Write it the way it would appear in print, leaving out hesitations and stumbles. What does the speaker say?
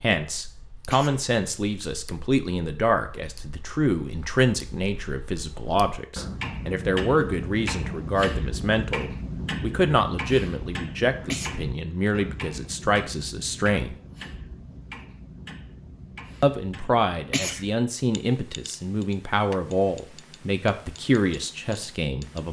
Hence, common sense leaves us completely in the dark as to the true, intrinsic nature of physical objects, and if there were good reason to regard them as mental, we could not legitimately reject this opinion merely because it strikes us as strange. Love and pride, as the unseen impetus and moving power of all, make up the curious chess game of a